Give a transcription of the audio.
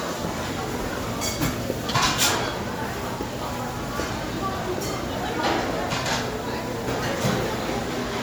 (no speech)